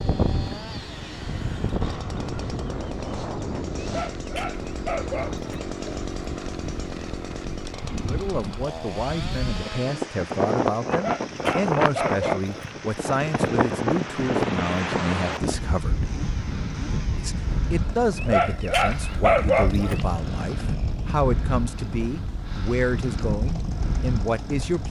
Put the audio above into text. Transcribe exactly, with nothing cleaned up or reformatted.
Little of what the wise men of the past have thought about them, and more especially, what science with its new tools of knowledge may have discovered. It does make a difference what you believe about life, how it comes to be, where it is going, and what is your